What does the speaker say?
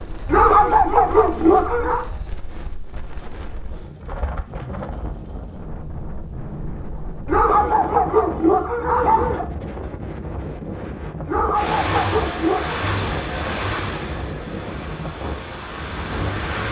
(no speech)